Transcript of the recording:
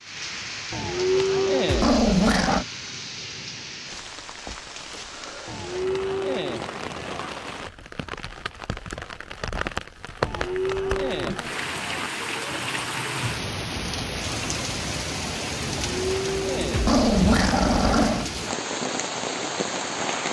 (no speech)